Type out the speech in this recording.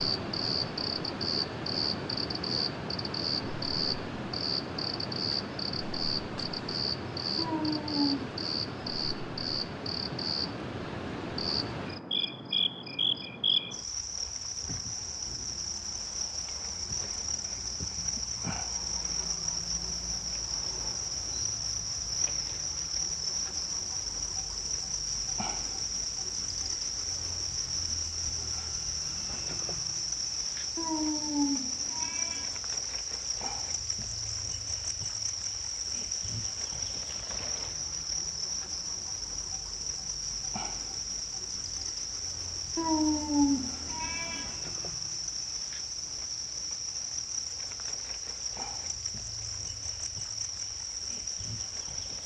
(no speech)